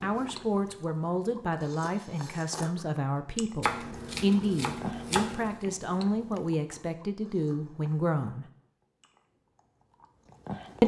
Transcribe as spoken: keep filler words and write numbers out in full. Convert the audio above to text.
Our sports were molded by the life and customs of our people. Indeed, we practiced only what we expected to do when grown.